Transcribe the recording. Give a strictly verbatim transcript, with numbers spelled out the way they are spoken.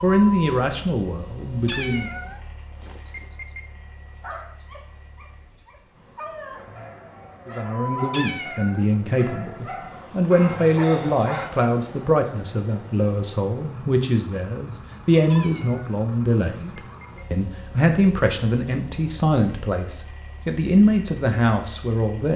Or in the irrational world, between devouring the weak and the incapable, and when failure of life clouds the brightness of that lower soul, which is theirs, the end is not long delayed. I had the impression of an empty, silent place, yet the inmates of the house were all there.